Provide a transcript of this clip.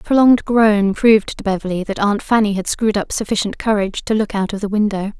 prolonged groan proved to Beverly that Aunt Fanny had screwed up sufficient courage to look out of the window.